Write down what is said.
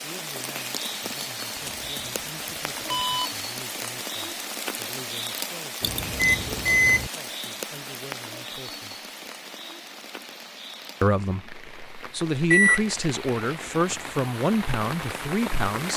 of them, so that he increased his order first from 1 pound to 3 pounds